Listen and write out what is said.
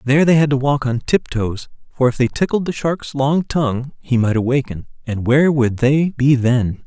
There they had to walk on tiptoes, for if they tickled the shark's long tongue, he might awaken, and where would they be then?